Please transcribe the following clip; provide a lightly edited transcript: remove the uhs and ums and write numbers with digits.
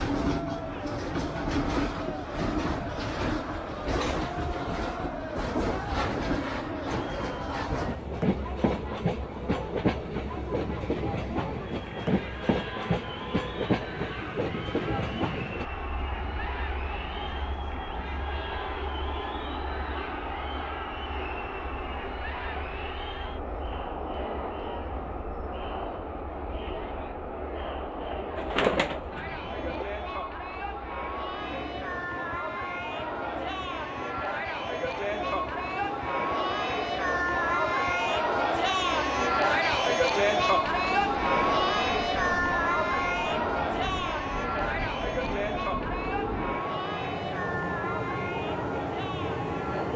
(no speech)